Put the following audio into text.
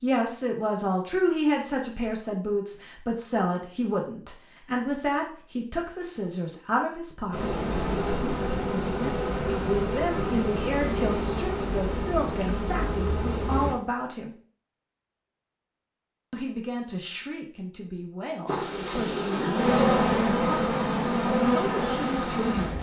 Yes, it was all true he had such a pair, said Boots, but sell it he wouldn't, and with that he took the scissors out of his pocket, and snipped and snipped with them in the air till strips of silk and satin flew all about him. He began to shriek and to bewail 'twas enough to fill his pocket, and so the King threw his